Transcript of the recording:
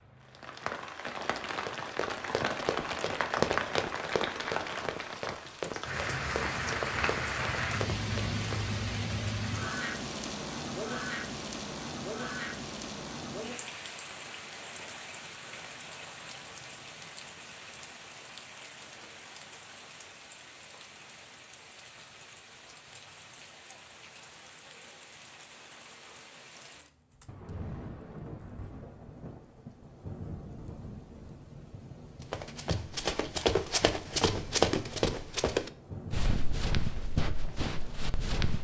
(no speech)